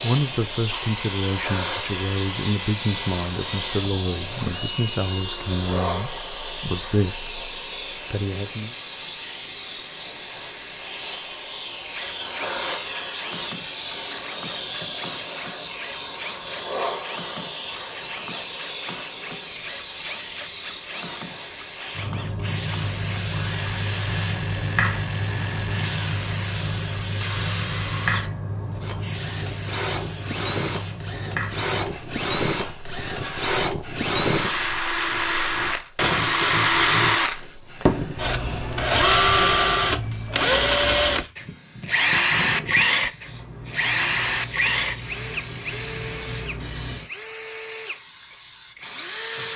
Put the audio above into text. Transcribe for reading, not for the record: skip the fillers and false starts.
One of the first considerations which arose in the business mind of Mr. Lloyd when business hours came round was this, that he had